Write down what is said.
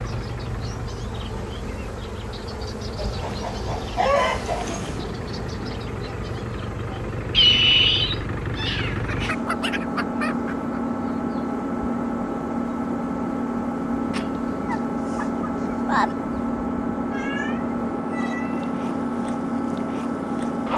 (no speech)